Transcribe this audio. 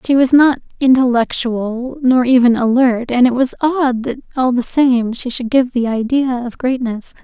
She was not intellectual, nor even alert, and it was odd that, all the same, she should give the idea of greatness.